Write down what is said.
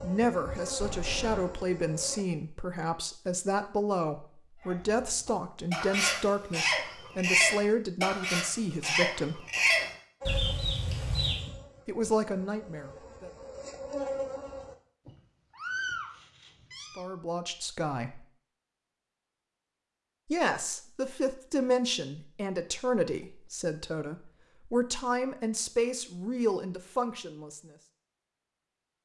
Never has such a shadow play been seen, perhaps, as that below, where death stalked in dense darkness, and the slayer did not even see his victim. It was like a nightmare. Star-blotched sky. Yes, the fifth dimension and eternity, said Tota, where time and space reel into functionlessness.